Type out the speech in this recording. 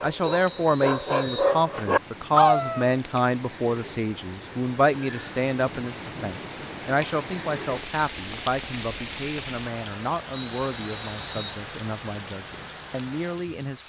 I shall therefore maintain with confidence the cause of mankind before the sages, who invite me to stand up in its defense, and I shall think myself happy if I can but behave in a manner not unworthy of my subject and of my judges, and merely in his